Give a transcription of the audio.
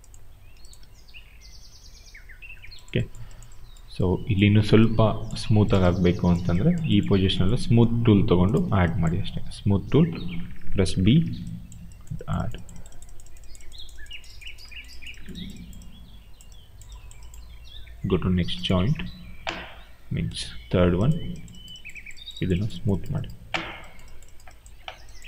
Okay, so ಇಲ್ಲಿ ಇನ್ನೂ ಸ್ವಲ್ಪ ಸ್ಮೂತಾಗಿ ಆಗಬೇಕು ಅಂತಂದರೆ ಈ ಪೊಸಿಷನಲ್ಲಿ ಸ್ಮೂತ್ ಟೂಲ್ ತೊಗೊಂಡು ಆ್ಯಡ್ ಮಾಡಿ ಅಷ್ಟೇ. Smooth tool press B add. Go to next joint, means third one. ಇದನ್ನು ಸ್ಮೂತ್ ಮಾಡಿ.